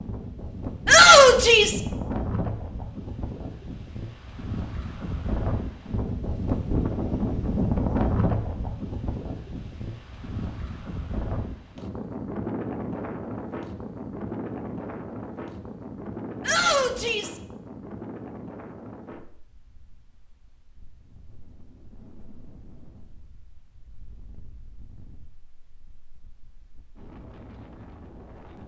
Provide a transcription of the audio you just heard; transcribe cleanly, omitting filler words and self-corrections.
Oh, jeez! Oh, jeez!